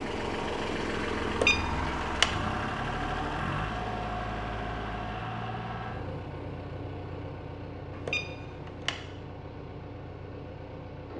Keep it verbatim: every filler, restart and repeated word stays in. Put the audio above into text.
(no speech)